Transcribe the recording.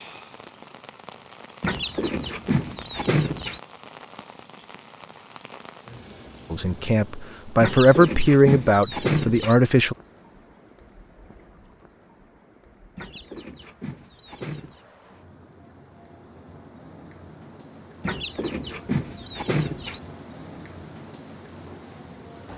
In camp by forever peering about for the artificial